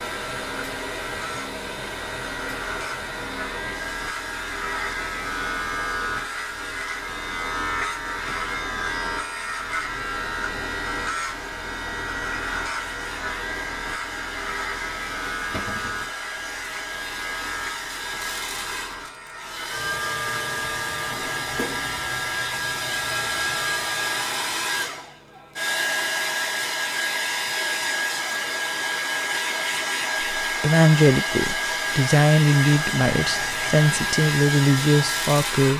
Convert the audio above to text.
Evangelicals, designed indeed by its sensitively religious folklore,